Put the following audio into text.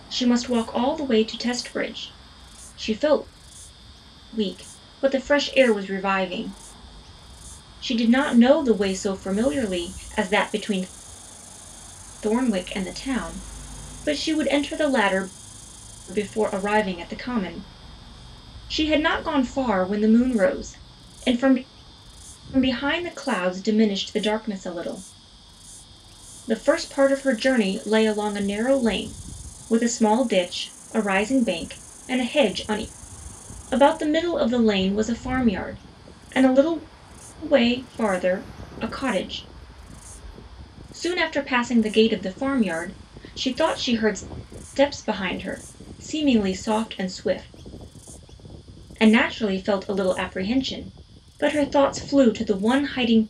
She must walk all the way to Testbridge. She felt weak, but the fresh air was reviving. She did not know the way so familiarly as that between Thornwick and the town, but she would enter the latter before arriving at the common. She had not gone far when the moon rose, and from behind the clouds diminished the darkness a little. The first part of her journey lay along a narrow lane, with a small ditch, a rising bank, and a hedge on each. About the middle of the lane was a farmyard, and a little way farther a cottage. Soon after passing the gate of the farmyard, she thought she heard steps behind her, seemingly soft and swift, and naturally felt a little apprehension, but her thoughts flew to the one hiding